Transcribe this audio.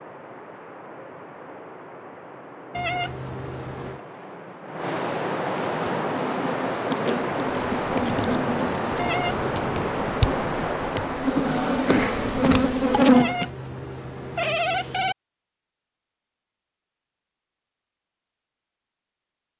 (no speech)